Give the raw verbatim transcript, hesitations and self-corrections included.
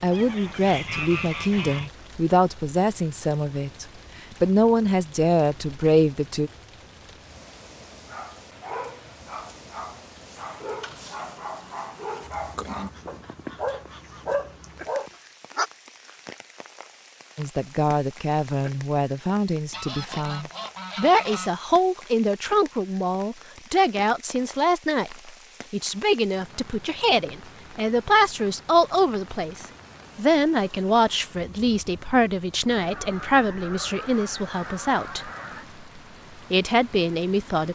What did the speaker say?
I would regret to leave my kingdom without possessing some of it, but no one has dared to brave the two. that guard the cavern where the fountain is to be found. There is a hole in the trunk room wall dug out since last night. It's big enough to put your head in, and the plaster is all over the place. Then I can watch for at least a part of each night, and probably Mister Innes will help us out. It had been a methodical